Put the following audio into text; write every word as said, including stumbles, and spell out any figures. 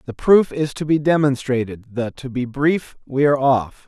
The proof is to be demonstrated. The to be brief, we are off.